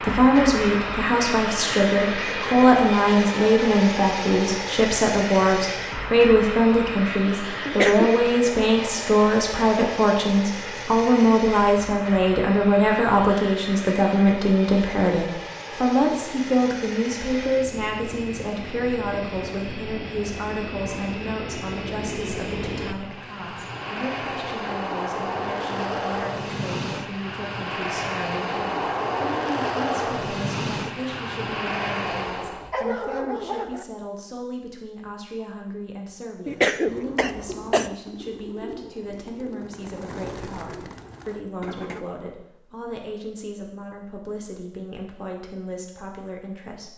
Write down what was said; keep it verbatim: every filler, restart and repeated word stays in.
The farmer's weed, the housewife's sugar, coal at the mines, labor in the factories, ships at the wharves, trade with friendly countries, the railways, banks, stores, private fortunes, all were mobilized and laid under whatever obligations the government deemed imperative. For months he filled the newspapers, magazines, and periodicals with interviews, articles, and notes on the justice of the Teutonic cause. A new question arose in connection with American trade with the neutral countries surrounding Europe. Franklin at once proposed that the issue should be left in abeyance, an affair which should be settled solely between Austria-Hungary and Serbia, meaning that the small nation should be left to the tender mercies of a great power. Free loans were floated, all the agencies of modern publicity being employed to enlist popular interest.